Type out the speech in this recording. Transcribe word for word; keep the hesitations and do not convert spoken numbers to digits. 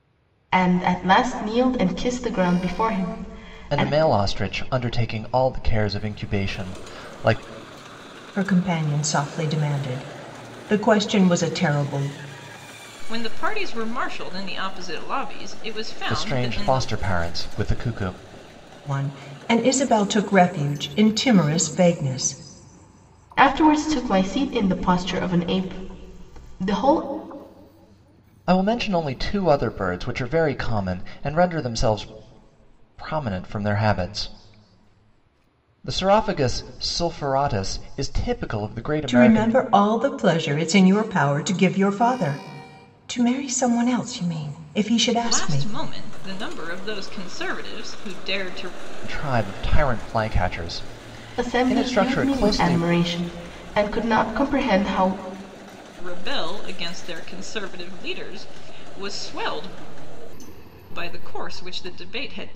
and at last kneeled and kissed the ground before him. And, and the male ostrich, undertaking all the cares of incubation, like her companion softly demanded. The question was a terrible. When the parties were marshaled in the opposite lobbies, it was found the strange that foster the... parents with the cuckoo. One, and Isabel took refuge in timorous vagueness. Afterwards took my seat in the posture of an ape. The whole... I will mention only two other birds which are very common and render themselves prominent from their habits. The Saurophagus sulphuratus is typical of the great American... To remember all the pleasure it's in your power to give your father. To marry someone else, you mean, if he should ask me. Last moment, the number of those conservatives who dared to... A tribe of tyrant flycatchers. Assembled in its structure it closely... admiration, and could not comprehend how... rebel against their conservative leaders was swelled by the course which the debate had